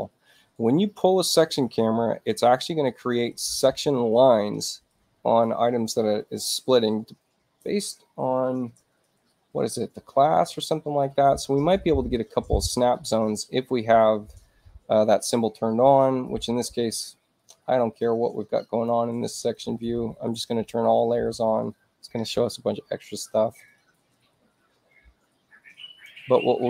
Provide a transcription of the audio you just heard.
When you pull a section camera, it's actually going to create section lines on items that it is splitting based on, what is it, the class or something like that. So we might be able to get a couple of snap zones if we have that symbol turned on, which in this case, I don't care what we've got going on in this section view. I'm just going to turn all layers on. It's going to show us a bunch of extra stuff. But what we'll